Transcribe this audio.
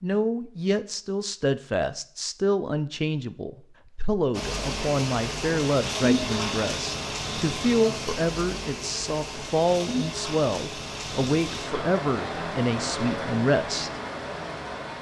No, yet still steadfast, still unchangeable, pillowed upon my fair love's ripening breast, to feel forever its soft fall and swell, awake forever in a sweet unrest.